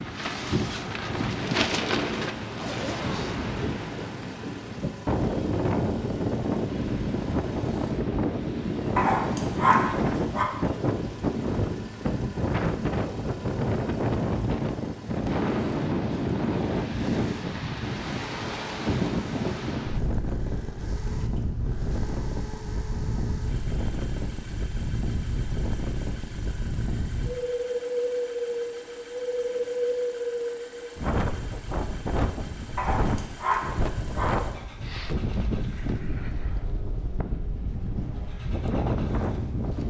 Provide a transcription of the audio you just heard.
(no speech)